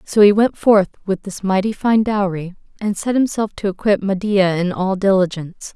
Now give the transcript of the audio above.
So he went forth with this mighty fine dowry, and set himself to equip Medea in all diligence.